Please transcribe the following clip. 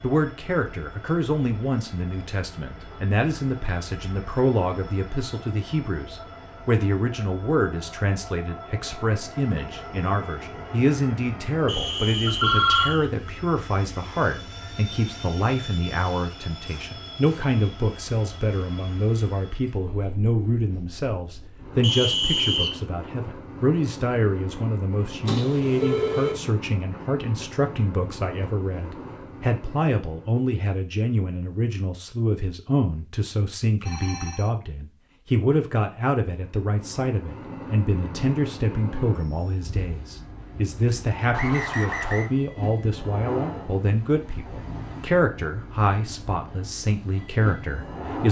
The word character occurs only once in the New Testament, and that is in the passage in the prologue of the Epistle to the Hebrews, where the original word is translated express image in our version. He is indeed terrible, but it is with a terror that purifies the heart and keeps the life in the hour of temptation. No kind of book sells better among those of our people who have no root in themselves than just picture books about heaven. Brody's Diary is one of the most humiliating, heart-searching, and heart-instructing books I ever read. Had Pliable only had a genuine and original slough of his own to so sink and be bedaubed in, he would have got out of it at the right side of it, and been a tender-stepping pilgrim all his days. Is this the happiness you have told me all this while of? Well then, good people, character, high, spotless, saintly character, is